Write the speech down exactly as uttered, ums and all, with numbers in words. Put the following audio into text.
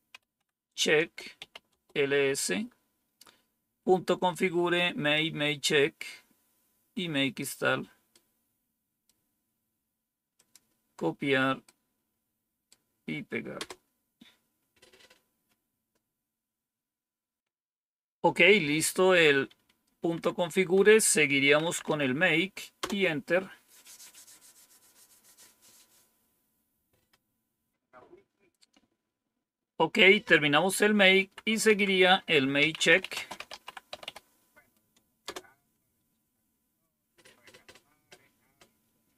check ls punto configure make make check y make install. Copiar y pegar. Ok, listo el punto configure. Seguiríamos con el make y enter. Ok, terminamos el make y seguiría el make check.